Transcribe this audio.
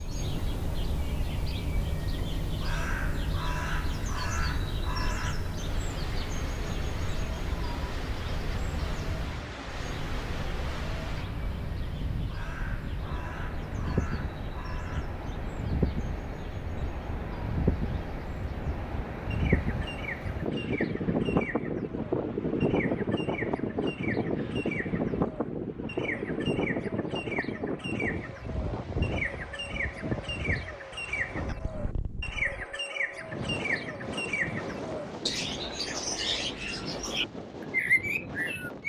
(no speech)